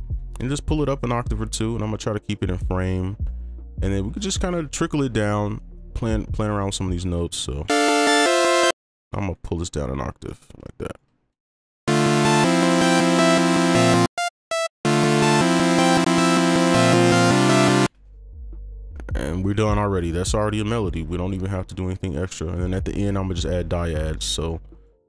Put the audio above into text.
and just pull it up an octave or two, and I'm gonna try to keep it in frame, and then we could just kind of trickle it down, playing around with some of these notes. So I'm gonna pull this down an octave like that. And we're done already. That's already a melody. We don't even have to do anything extra. And then at the end, I'm gonna just add dyads. So